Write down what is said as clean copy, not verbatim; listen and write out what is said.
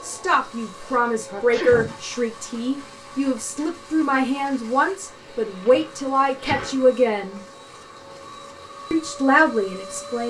Stop, you promise breaker, shrieked he. You have slipped through my hands once, but wait till I catch you again. He preached loudly and exclaimed,